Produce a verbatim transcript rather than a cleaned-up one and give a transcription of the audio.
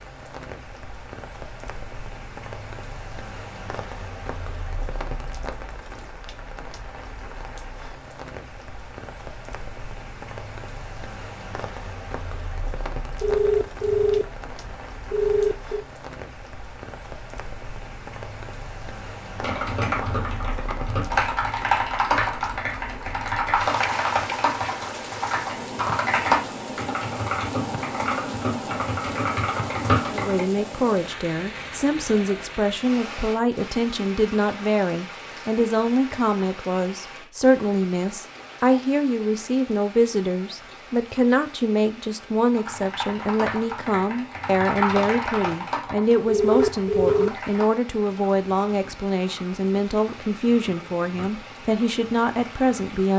Way to make porridge, Derek. Simpson's expression of polite attention did not vary, and his only comment was, "Certainly, miss. I hear you receive no visitors, but cannot you make just one exception and let me come, fair and very pretty?" And it was most important, in order to avoid long explanations and mental confusion for him, that he should not at present be